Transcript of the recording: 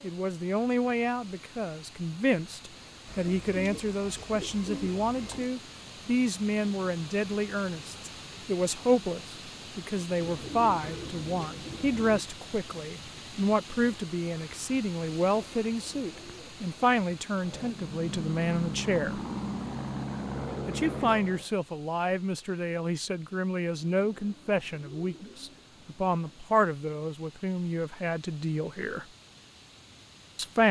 It was the only way out because, convinced that he could answer those questions if he wanted to, these men were in deadly earnest. It was hopeless because they were 5-to-1. He dressed quickly in what proved to be an exceedingly well-fitting suit and finally turned tentatively to the man in the chair. "Did you find yourself alive, Mr. Dale?" he said grimly, as no confession of weakness upon the part of those with whom you have had to deal here.